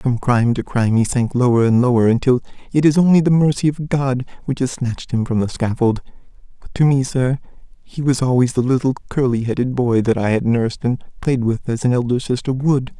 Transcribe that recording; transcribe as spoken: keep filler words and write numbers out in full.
From crime to crime he sank lower and lower until it is only the mercy of God which has snatched him from the scaffold. But to me, sir, he was always the little curly-headed boy that I had nursed and played with as an elder sister would.